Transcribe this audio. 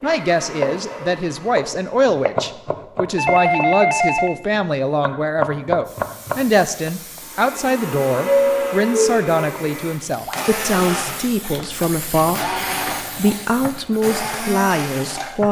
My guess is that his wife's an oil witch, which is why he lugs his whole family along wherever he goes. And Destin, outside the door, grins sardonically to himself. The town steeples from afar. The outmost flyers